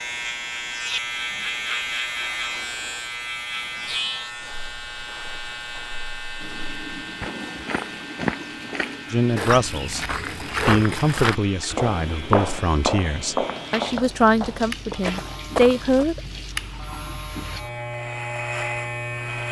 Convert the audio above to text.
At Brussels, being comfortably astride of both frontiers. As she was trying to comfort him, they heard